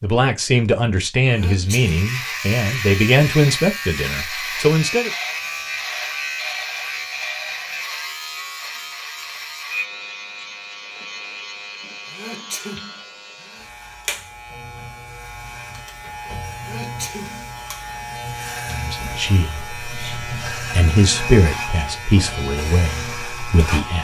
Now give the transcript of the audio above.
The blacks seemed to understand his meaning, and they began to inspect the dinner. So instead of... and his spirit passed peacefully away with the end.